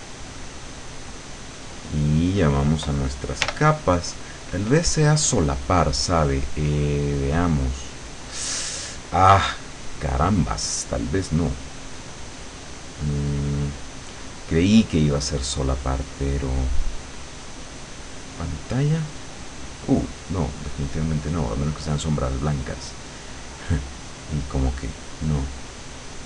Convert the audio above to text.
Y llamamos a nuestras capas. Tal vez sea solapar, ¿sabe? Veamos. Carambas, tal vez no. Creí que iba a ser solapar, pero... ¿Pantalla? No, definitivamente no, a menos que sean sombras blancas. Y como que no.